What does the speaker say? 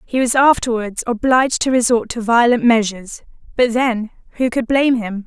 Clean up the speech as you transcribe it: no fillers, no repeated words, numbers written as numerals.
He was afterwards obliged to resort to violent measures, but then, who could blame him?